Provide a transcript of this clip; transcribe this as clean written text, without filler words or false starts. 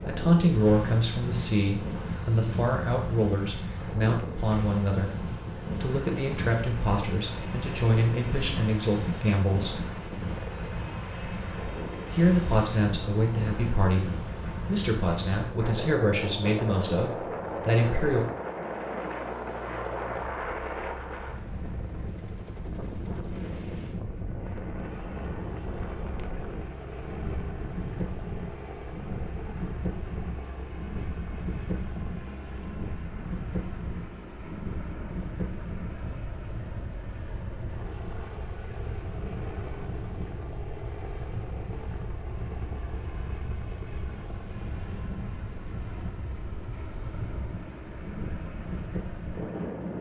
A taunting roar comes from the sea, and the far out rollers mount upon one another, to look at the entrapped impostors, and to join in impish and exultant gambols. Here the Podsnaps await the happy party. Mr. Podsnap, with his hairbrushes made the most of, that imperial